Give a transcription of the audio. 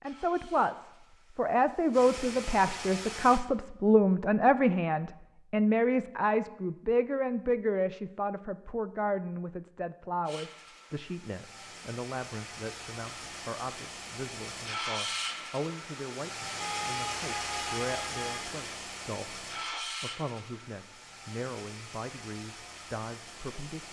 And so it was, for as they rode through the pastures, the cowslips bloomed on every hand, and Mary's eyes grew bigger and bigger as she thought of her poor garden with its dead flowers. The sheep net and the labyrinth that surmounts are objects visible from afar, owing to their whiteness and the height whereat they are placed. Gulf, a funnel whose neck, narrowing by degrees, dives perpendicular